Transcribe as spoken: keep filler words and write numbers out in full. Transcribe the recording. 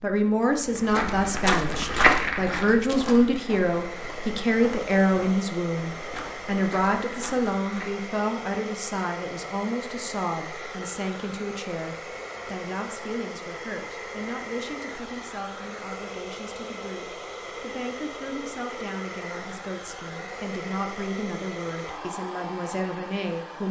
But remorse is not thus banished. Like Virgil's wounded hero, he carried the arrow in his wound, and arrived at the salon, Villefort uttered a sigh that was almost a sob, and sank into a chair. Danglars' feelings were hurt, and not wishing to put himself under obligations to the brute, the banker threw himself down again on his goatskin, and did not breathe another word. And Mademoiselle Renée, whom